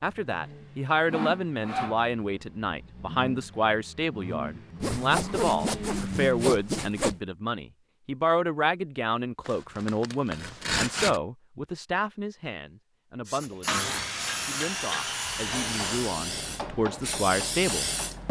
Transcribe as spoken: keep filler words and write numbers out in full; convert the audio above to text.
After that, he hired eleven men to lie in wait at night, behind the squire's stable yard. And last of all, for fair woods and a good bit of money, he borrowed a ragged gown and cloak from an old woman, and so, with a staff in his hand and a bundle in his hand, he limped off, as evening grew on, towards the squire's stable.